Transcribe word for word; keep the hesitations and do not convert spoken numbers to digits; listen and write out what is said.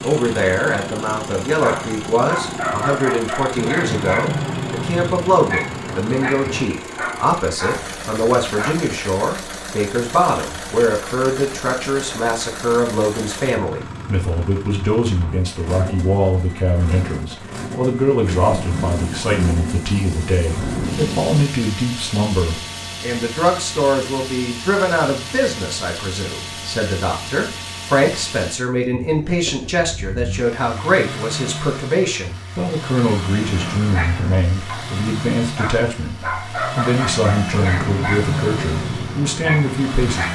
Over there, at the mouth of Yellow Creek, was, one hundred twenty years ago, the camp of Logan, the Mingo chief. Opposite, on the West Virginia shore, Baker's Bottom, where occurred the treacherous massacre of Logan's family. Miss Olbit was dozing against the rocky wall of the cavern entrance, while the girl, exhausted by the excitement and fatigue of the day, had fallen into a deep slumber. And the drugstores will be driven out of business, I presume, said the doctor. Frank Spencer made an impatient gesture that showed how great was his perturbation. While the colonel agreed his dream remained of the advanced detachment, and then he saw him turn toward Griffith Kircher, who was standing a few paces